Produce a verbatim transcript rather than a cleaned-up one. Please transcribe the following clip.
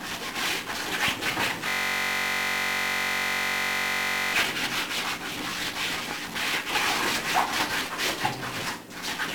(no speech)